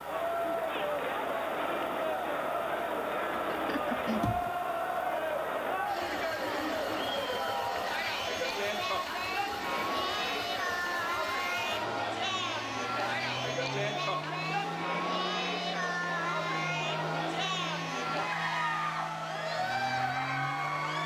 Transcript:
(no speech)